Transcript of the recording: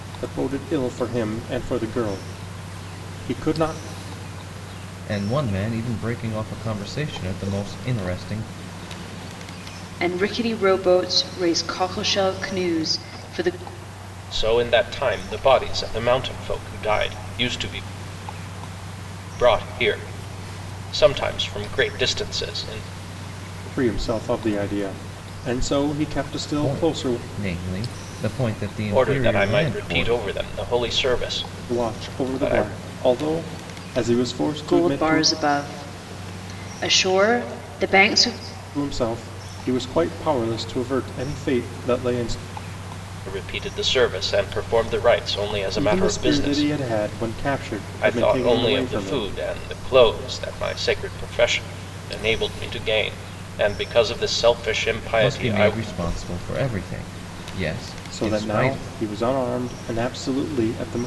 that boded ill for him and for the girl. He could not... And one man even breaking off a conversation at the most interesting. And rickety rowboats raised cockleshell canoes for the... So in that time the bodies of the mountain folk who died used to be brought here, sometimes from great distances, and free himself of the idea. And so he kept a still closer, namely, the point that the order that I might repeat over them the holy service, watch over the bar, although, as he was forced to admit, gold bars above. Ashore, the banks of... To himself, he was quite powerless to avert any fate that lay in... repeated the service and performed the rites only as a matter of business. That he had when captured, I thought only of the food and the clothes that my sacred profession enabled me to gain, and because of this selfish impiety I was responsible for everything. Yes. So that now he was unarmed and absolutely at the...